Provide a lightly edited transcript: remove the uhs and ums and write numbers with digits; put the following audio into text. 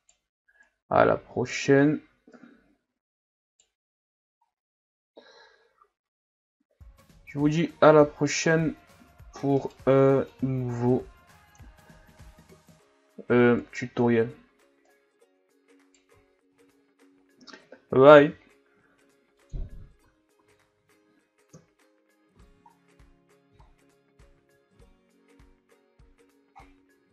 À la prochaine. Je vous dis à la prochaine pour un nouveau tutoriel. Bye.